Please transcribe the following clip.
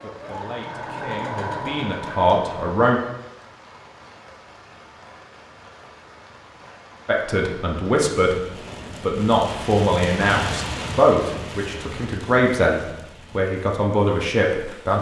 The late king had been at heart a Roman, respected and whispered, but not formally announced, boat which took him to Gravesend, where he got on board of a ship bound